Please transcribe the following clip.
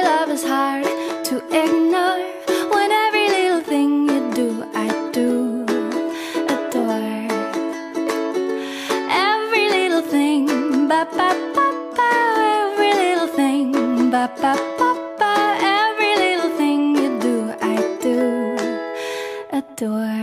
Love is hard to ignore when every little thing you do, I do adore. Every little thing, ba ba ba ba. Every little thing, ba ba ba ba. Every little thing you do, I do adore.